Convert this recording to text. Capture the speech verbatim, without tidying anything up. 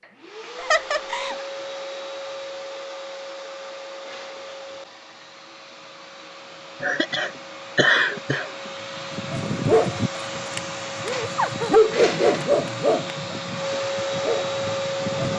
(no speech)